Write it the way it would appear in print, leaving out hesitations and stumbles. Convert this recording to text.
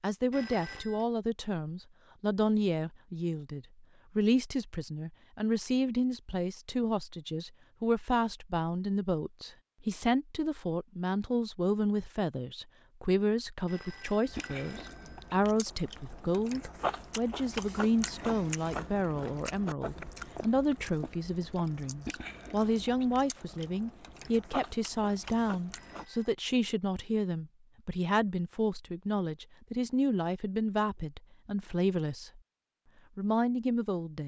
As they were deaf to all other terms, Laudonnière yielded, released his prisoner, and received in his place 2 hostages who were fast bound in the boats. He sent to the fort mantles woven with feathers, quivers covered with choice furs, arrows tipped with gold, wedges of a green stone like beryl or emerald, and other trophies of his wanderings. While his young wife was living, he had kept his sighs down, so that she should not hear them, but he had been forced to acknowledge that his new life had been vapid and flavourless, reminding him of old days.